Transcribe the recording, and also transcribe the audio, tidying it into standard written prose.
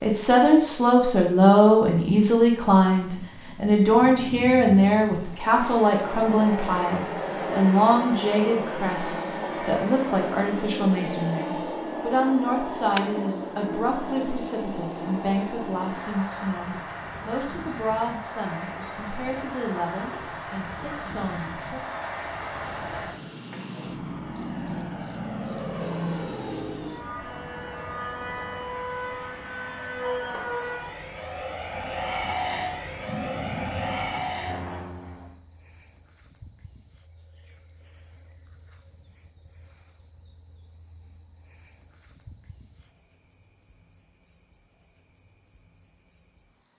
Its southern slopes are low and easily climbed, and adorned here and there with castle-like crumbling piles and long jagged crests that look like artificial masonry. But on the north side it is abruptly precipitous and banked with lasting snow. Most of the broad summit is comparatively level and thick-sown with